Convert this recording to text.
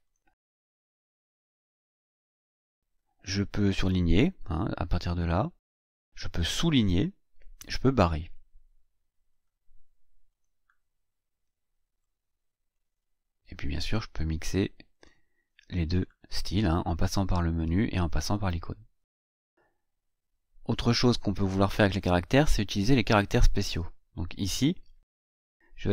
Je peux surligner, à partir de là. Je peux souligner, je peux barrer. Et puis bien sûr, je peux mixer les deux styles, en passant par le menu et en passant par l'icône. Autre chose qu'on peut vouloir faire avec les caractères, c'est utiliser les caractères spéciaux. Donc ici, je vais